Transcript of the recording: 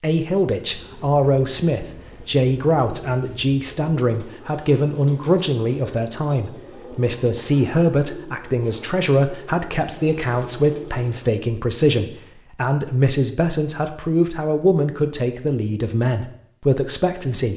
A. Hilditch, R. O. Smith, J. Grout and G. Standring had given ungrudgingly of their time. Mr. C. Herbert, acting as treasurer, had kept the accounts with painstaking precision, and Mrs. Besant had proved how a woman could take the lead of men. With expectancy,